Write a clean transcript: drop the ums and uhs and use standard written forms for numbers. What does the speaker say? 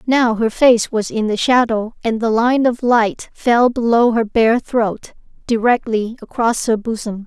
Now her face was in the shadow, and the line of light fell below her bare throat, directly across her bosom.